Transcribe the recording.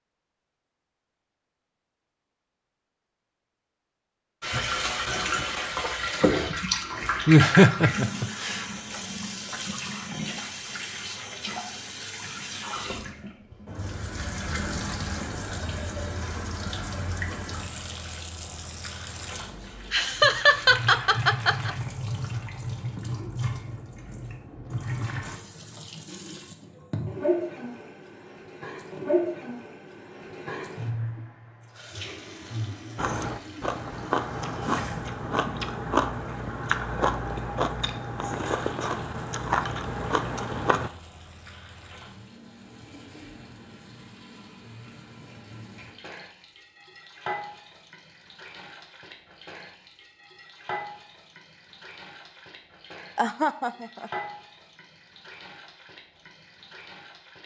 (no speech)